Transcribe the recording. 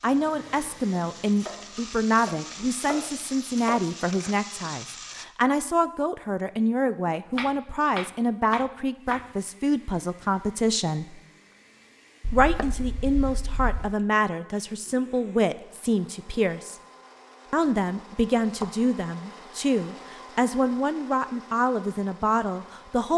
I know an Eskimo in Upernavik who sends to Cincinnati for his neckties. And I saw a goat herder in Uruguay who won a prize in a Battle Creek breakfast food puzzle competition. Right into the inmost heart of a matter does her simple wit seem to pierce. Found them, began to do them, too, as when one rotten olive is in a bottle, the whole